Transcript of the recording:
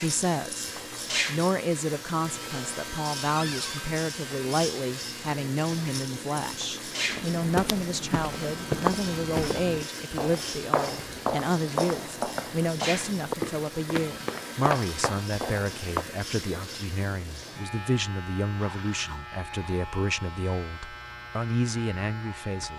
He says, nor is it of consequence that Paul values comparatively lightly having known him in the flesh. We know nothing of his childhood, nothing of his old age, if he lived to be old, and of his youth. We know just enough to fill up a year. Marius on that barricade after the octogenarian was the vision of the young revolution after the apparition of the old. Uneasy and angry faces,